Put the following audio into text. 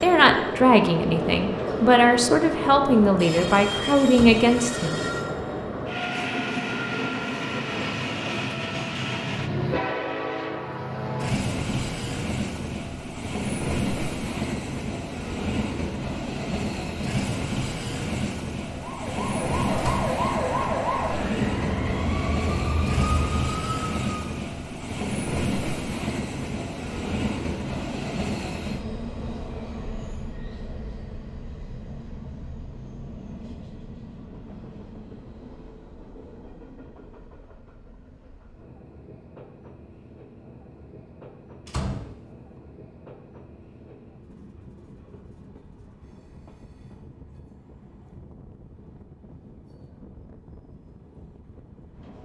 They're not dragging anything, but are sort of helping the leader by crowding against him.